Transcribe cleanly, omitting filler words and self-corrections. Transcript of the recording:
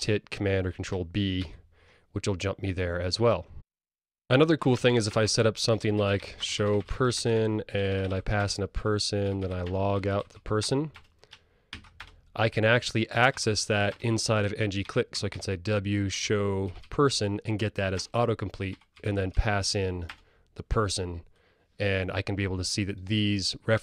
hit Command or Control B, which will jump me there as well. Another cool thing is if I set up something like show person and I pass in a person, then I log out the person, I can actually access that inside of ng-click. So I can say w show person and get that as autocomplete and then pass in the person, and I can be able to see that these references